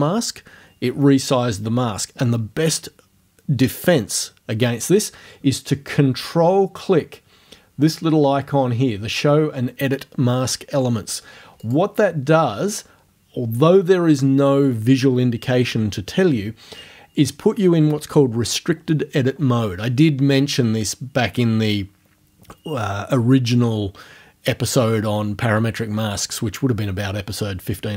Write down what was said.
mask, it resized the mask. And the best defense against this is to control click this little icon here, the show and edit mask elements. What that does, although there is no visual indication to tell you, is put you in what's called restricted edit mode. I did mention this back in the original episode on parametric masks, which would have been about episode 15